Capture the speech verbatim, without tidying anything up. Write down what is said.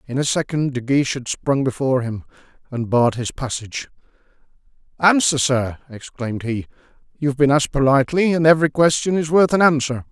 In a second De Guiche had sprung before him, and barred his passage. "Answer, sir!" exclaimed he. "You've been asked politely, and every question is worth an answer.